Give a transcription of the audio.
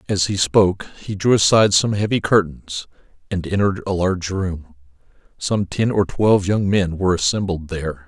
As he spoke, he drew aside some heavy curtains and entered a large room. Some 10 or 12 young men were assembled there.